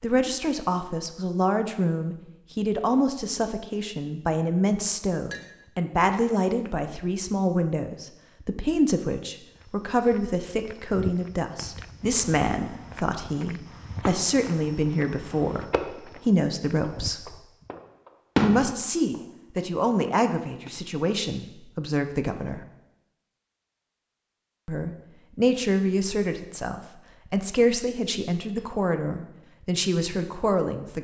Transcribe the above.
The registrar's office was a large room, heated almost to suffocation by an immense stove, and badly lighted by 3 small windows, the panes of which were covered with a thick coating of dust. "This man," thought he, "has certainly been here before. He knows the ropes." "You must see that you only aggravate your situation," observed the governor. Nature reasserted itself, and scarcely had she entered the corridor than she was heard quarrelling with the